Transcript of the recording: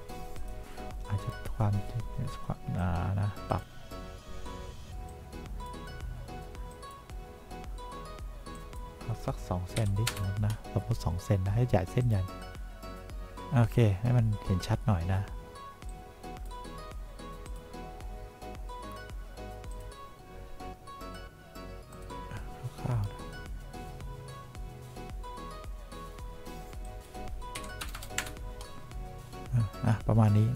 อาจจะความนะปรับสัก2 เซนดิสมมตินะสมมติ2 เซนนะให้ใหญ่เส้นใหญ่โอเคให้มันเห็นชัดหน่อยนะคร่าวๆนะประมาณนี้